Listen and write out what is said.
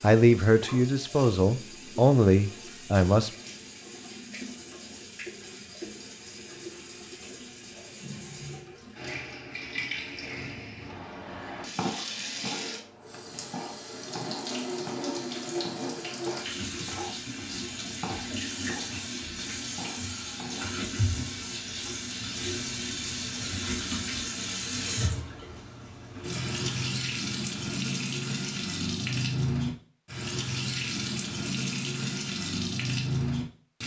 I leave her to your disposal, only I must